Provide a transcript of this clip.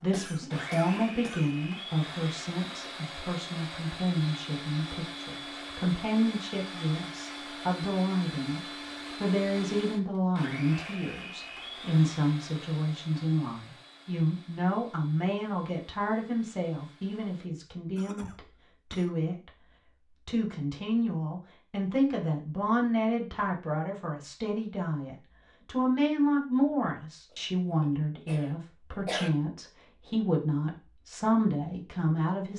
This was the formal beginning of her sense of personal companionship in the picture. Companionship, yes, of delight in it, for there is even delight in tears in some situations in life. You know, a man will get tired of himself, even if he's condemned to it, too continual, and think of that blonde-netted typewriter for a steady diet. To a man like Morris, she wondered if, perchance, he would not some day come out of his